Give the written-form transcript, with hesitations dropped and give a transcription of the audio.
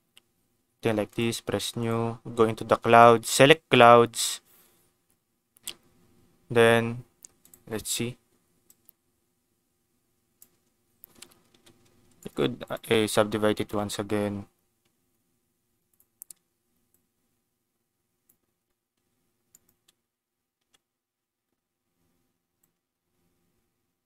Then like this, press new, go into the clouds, select clouds. Then let's see. You could subdivide it once again.